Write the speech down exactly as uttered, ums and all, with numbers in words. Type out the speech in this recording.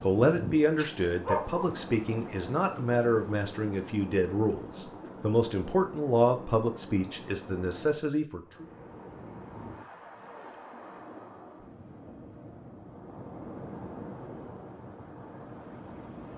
So let it be understood that public speaking is not a matter of mastering a few dead rules. The most important law of public speech is the necessity for truth.